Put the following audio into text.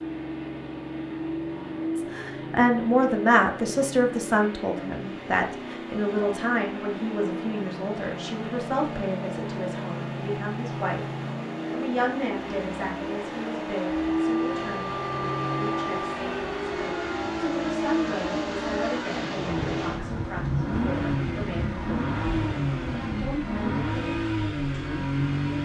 And more than that, the sister of the son told him that in a little time, when he was a few years older, she would herself pay a visit to his home and become his wife. And the young man did exactly as he was bid, and soon returned and reached his safe. So when the sun rose, he said that again, and then the box in front of the door remained.